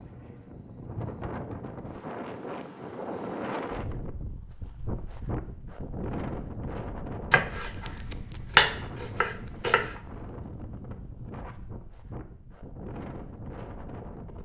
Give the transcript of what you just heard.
(no speech)